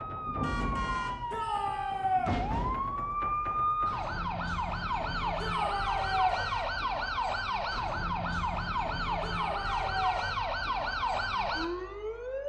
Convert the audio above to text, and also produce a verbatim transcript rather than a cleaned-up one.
(no speech)